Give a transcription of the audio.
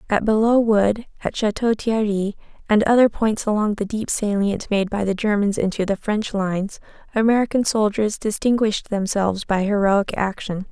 at Belleau Wood, at Château-Thierry, and other points along the deep salient made by the Germans into the French lines, American soldiers distinguished themselves by heroic action.